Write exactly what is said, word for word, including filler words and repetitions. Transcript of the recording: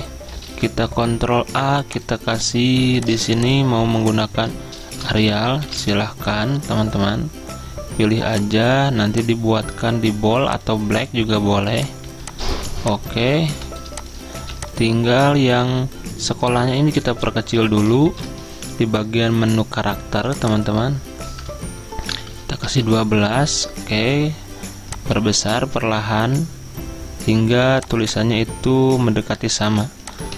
Kita kontrol A, kita kasih di sini mau menggunakan Arial, silahkan teman-teman. Pilih aja, nanti dibuatkan di bold atau black juga boleh. Oke. Tinggal yang sekolahnya ini kita perkecil dulu di bagian menu karakter, teman-teman. Kita kasih dua belas. Oke. Perbesar perlahan hingga tulisannya itu mendekati sama.